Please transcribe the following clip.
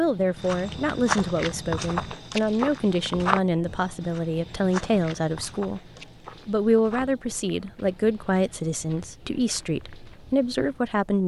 will, therefore, not listen to what was spoken, and on no condition run in the possibility of telling tales out of school. But we will rather proceed, like good quiet citizens, to East Street, and observe what happened